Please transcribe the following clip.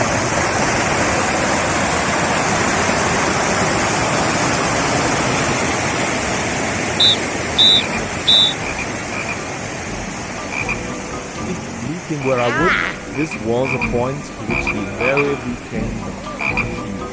Where I would, this was a point which he invariably came